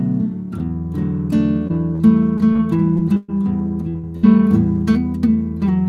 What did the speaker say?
(no speech)